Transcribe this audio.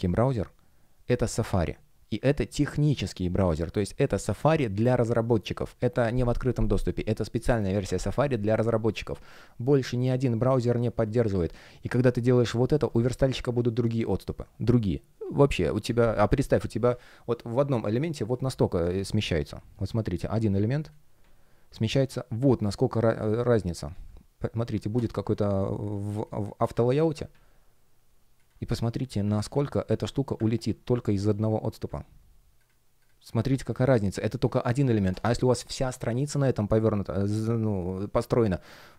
браузер – это Safari. И это технический браузер, то есть это Safari для разработчиков. Это не в открытом доступе, это специальная версия Safari для разработчиков. Больше ни один браузер не поддерживает. И когда ты делаешь вот это, у верстальщика будут другие отступы. Другие. Вообще, у тебя, представь, у тебя вот в одном элементе вот настолько смещается. Вот смотрите, один элемент смещается, вот насколько разница. Смотрите, будет какой-то в автолейауте. И посмотрите, насколько эта штука улетит только из одного отступа. Смотрите, какая разница. Это только один элемент. А если у вас вся страница на этом повернута, построена,